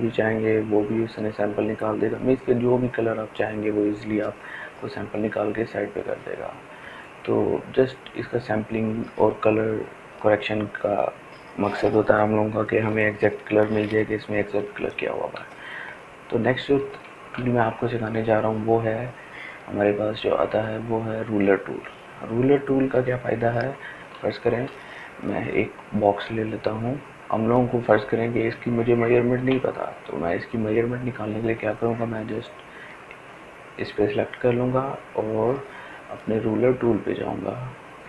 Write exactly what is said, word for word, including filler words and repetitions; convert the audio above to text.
चाहेंगे वो भी उसने सैंपल निकाल देगा। मीन्स के जो भी कलर आप चाहेंगे वो इजीली आपको सैंपल निकाल के साइड पे कर देगा। तो जस्ट इसका सैम्पलिंग और कलर करेक्शन का मकसद होता है हम लोगों का कि हमें एग्जैक्ट कलर मिल जाए कि इसमें एग्जैक्ट कलर क्या हुआ है। तो नेक्स्ट जो मैं आपको सिखाने जा रहा हूँ वो है हमारे पास जो आता है वो है रूलर टूल। रूलर टूल का क्या फ़ायदा है, फ़र्ज़ करें मैं एक बॉक्स ले लेता हूँ। हम लोगों को फ़र्ज़ करें कि इसकी मुझे मेजरमेंट नहीं पता, तो मैं इसकी मेजरमेंट निकालने के लिए क्या करूँगा, मैं जस्ट इस पर सेलेक्ट कर लूँगा और अपने रूलर टूल पे जाऊँगा।